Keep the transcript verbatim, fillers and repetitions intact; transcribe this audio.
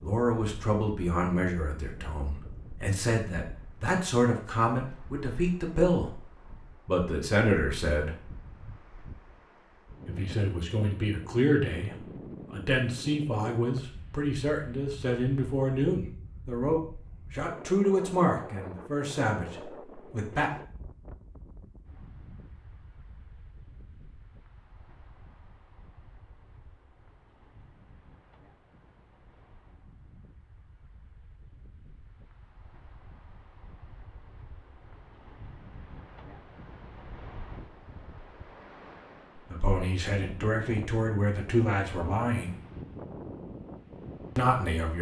Laura was troubled beyond measure at their tone, and said that that sort of comment would defeat the bill. But the senator said, if he said it was going to be a clear day, a dense sea fog was pretty certain to set in before noon. The rope shot true to its mark, and the first savage, with bat. The ponies headed directly toward where the two lads were lying. Monotony of your